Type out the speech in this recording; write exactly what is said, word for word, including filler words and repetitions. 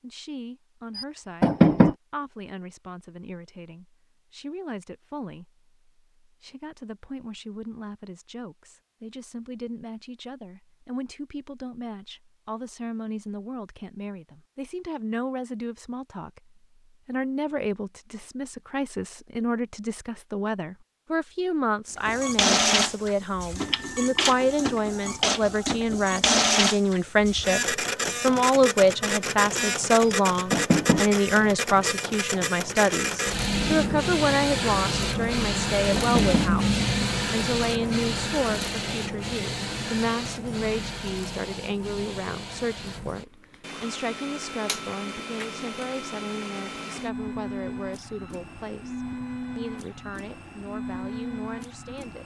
And she, on her side, was awfully unresponsive and irritating. She realized it fully. She got to the point where she wouldn't laugh at his jokes. They just simply didn't match each other. And when two people don't match, all the ceremonies in the world can't marry them. They seem to have no residue of small talk, and are never able to dismiss a crisis in order to discuss the weather. For a few months, I remained peaceably at home, in the quiet enjoyment of liberty and rest and genuine friendship, from all of which I had fasted so long, and in the earnest prosecution of my studies, to recover what I had lost during my stay at Wellwood House, and to lay in new stores for future use. The mass of enraged bees darted angrily around, searching for it, and striking the scrub thorn became a temporary settling there to discover whether it were a suitable place. Neither return it, nor value, nor understand it.